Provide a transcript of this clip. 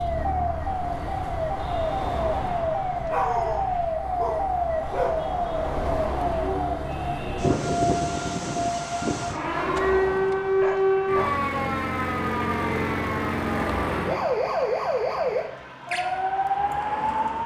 (no speech)